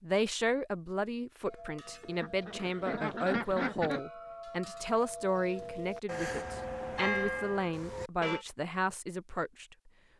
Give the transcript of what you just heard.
They show a bloody footprint in a bedchamber of Oakwell Hall and tell a story connected with it and with the lane by which the house is approached,